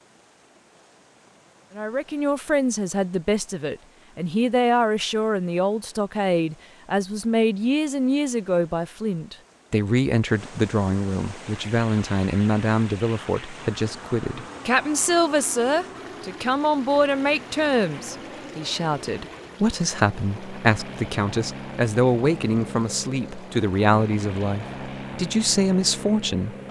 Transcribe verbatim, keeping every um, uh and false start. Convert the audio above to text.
And I reckon your friends has had the best of it, and here they are ashore in the old stockade, as was made years and years ago by Flint. They re-entered the drawing room, which Valentine and Madame de Villefort had just quitted. Captain Silver, sir, to come on board and make terms, he shouted. What has happened? Asked the Countess, as though awakening from a sleep to the realities of life. Did you say a misfortune?